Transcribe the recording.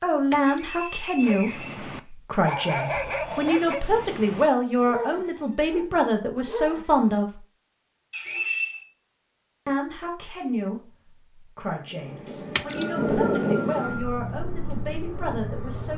"Oh, Lamb, how can you?" cried Jem, "when you know perfectly well you're our own little baby brother that we're so fond of." "Lamb, how can you?" cried Jane, "when you know perfectly well you're our own little baby brother that we're so